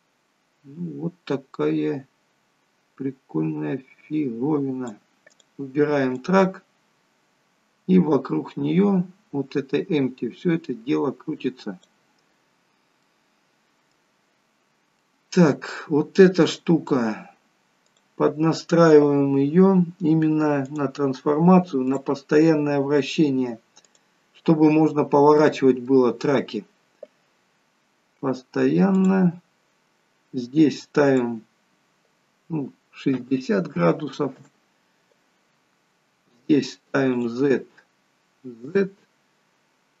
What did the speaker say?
Ну, вот такая прикольная фиговина. Выбираем трак. И вокруг нее, вот этой empty, все это дело крутится. Так, вот эта штука. Поднастраиваем ее именно на трансформацию, на постоянное вращение. Чтобы можно поворачивать было траки. Постоянно. Здесь ставим 60 градусов. Здесь ставим Z.